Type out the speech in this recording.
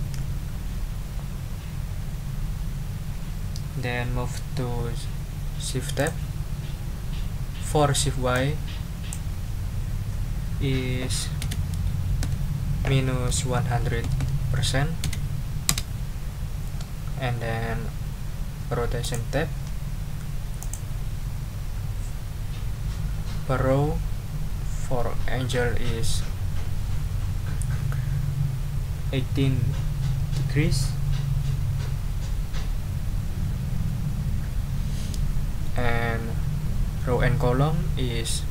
Then move to Shift tab. For Shift Y is minus 100%, and then rotation tab, per row for angle is 18 degrees, and row and column is